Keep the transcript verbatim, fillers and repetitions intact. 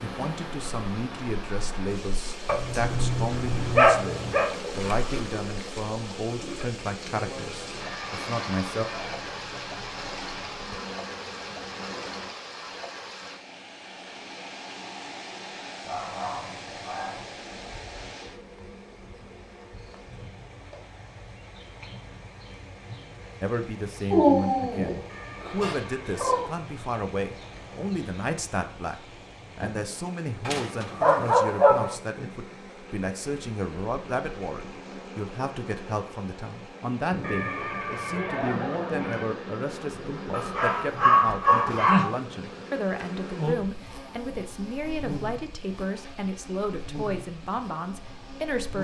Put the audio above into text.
He pointed to some neatly addressed labels tacked strongly to each label, the writing done in firm, bold, print-like characters. It's not myself. Never be the same woman again. Whoever did this can't be far away. Only the night's that black. And there's so many holes and corners hereabouts that it would be like searching a rabbit warren. You'll have to get help from the town. On that day, there seemed to be more than ever a restless impulse that kept him out until after luncheon. Further end of the room, and with its myriad of lighted tapers and its load of toys and bonbons, interspersed